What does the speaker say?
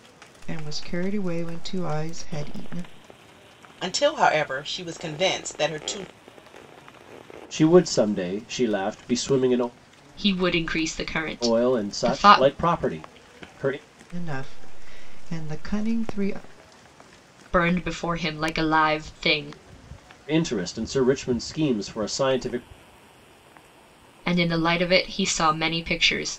and was carried away when Two Eyes had eaten it. Until, however, she was convinced that her She would someday, she laughed, be swimming in He would increase the current. Oil and such, like property. Enough. And the cunning Three burned before him like a live thing. Interest in Sir Richmond's schemes for a scientific... And in the light of it he saw many pictures.